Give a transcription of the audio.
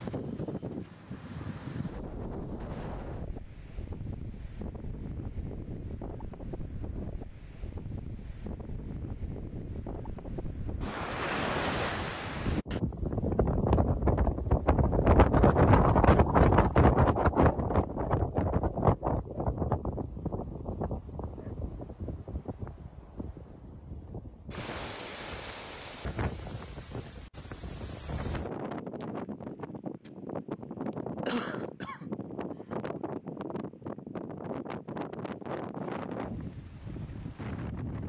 (no speech)